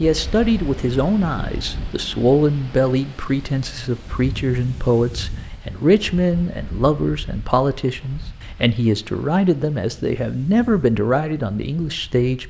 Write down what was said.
He has studied with his own eyes the swollen-bellied pretenses of preachers and poets, and rich men and lovers and politicians, and he has derided them as they have never been derided on the English stage